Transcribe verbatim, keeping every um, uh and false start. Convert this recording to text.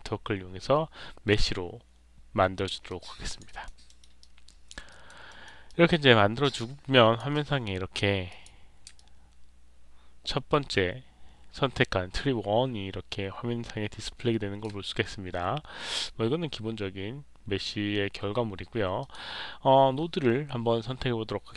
네트워크를 이용해서 메시로 만들어 주도록 하겠습니다. 이렇게 이제 만들어 주면 화면상에 이렇게 첫 번째 선택한 트립 일이 이렇게 화면상에 디스플레이 되는 걸 볼 수가 있습니다. 뭐 이거는 기본적인 메시의 결과물이고요. 어, 노드를 한번 선택해 보도록